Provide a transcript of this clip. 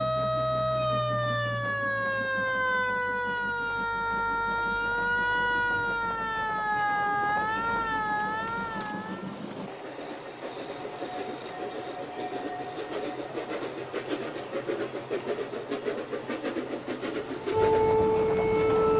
(no speech)